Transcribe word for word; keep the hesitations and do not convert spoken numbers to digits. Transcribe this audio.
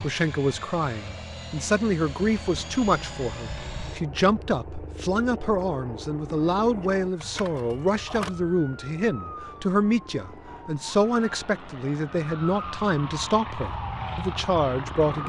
Ushenka was crying, and suddenly her grief was too much for her. She jumped up, flung up her arms, and with a loud wail of sorrow rushed out of the room to him, to her Mitya, and so unexpectedly that they had not time to stop her. The charge brought again